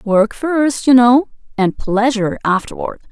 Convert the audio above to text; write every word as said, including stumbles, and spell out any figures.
Work first, you know, and pleasure afterward.